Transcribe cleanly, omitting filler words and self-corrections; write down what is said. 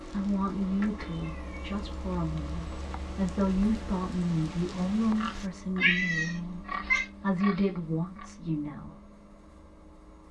I want you to, just for a moment, as though you thought me the only person in the world, as you did once, you know.